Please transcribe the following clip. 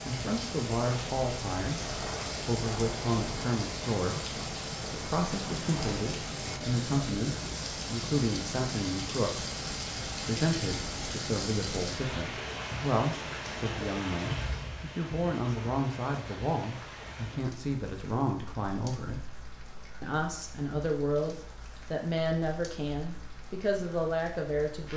Adjust the wire fall time over which long term is stored. The process was completed, and the company, including Safran and Crook, presented to Sir Leopold Fisher. "Well," said the young man, "if you're born on the wrong side of the wall, I can't see that it's wrong to climb over it." Us and other worlds that man never can, because of the lack of air to breathe.